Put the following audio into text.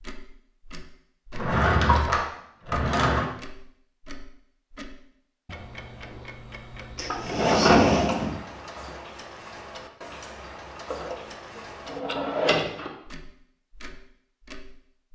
(no speech)